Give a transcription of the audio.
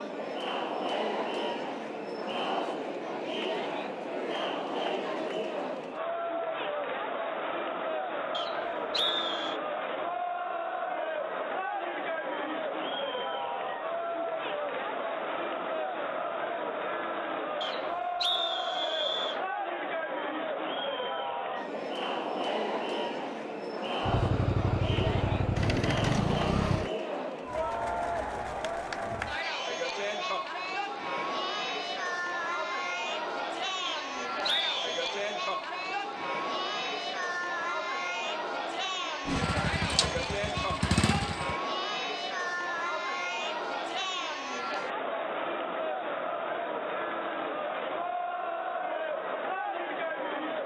(no speech)